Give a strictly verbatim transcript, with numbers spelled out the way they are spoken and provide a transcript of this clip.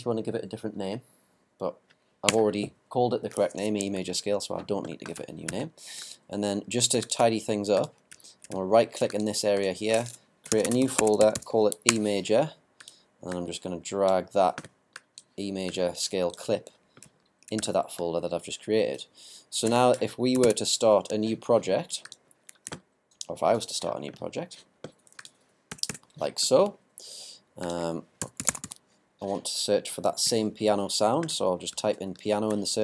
you want to give it a different name, but I've already called it the correct name, E major scale, so I don't need to give it a new name. And then just to tidy things up, I'm going to right click in this area here, create a new folder, call it E major, and I'm just going to drag that E major scale clip into that folder that I've just created. So now if we were to start a new project, or if I was to start a new project, like so, um, I want to search for that same piano sound, so I'll just type in piano in the search